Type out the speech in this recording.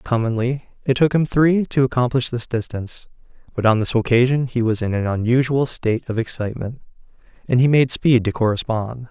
Commonly, it took him 3 to accomplish this distance, but on this occasion he was in an unusual state of excitement, and he made speed to correspond.